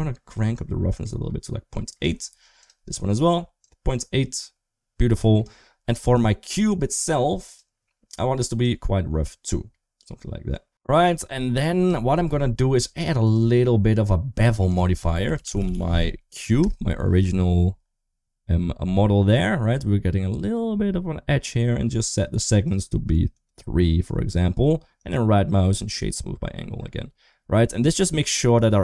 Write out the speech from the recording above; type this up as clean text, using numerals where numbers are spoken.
I'm going to crank up the roughness a little bit to like 0.8. This one as well, 0.8. Beautiful. And for my cube itself, I want this to be quite rough too. Something like that. Right, and then what I'm gonna do is add a little bit of a bevel modifier to my cube, my original model there, right? We're getting a little bit of an edge here and just set the segments to be 3, for example, and then right mouse and shade smooth by angle again, right? And this just makes sure that our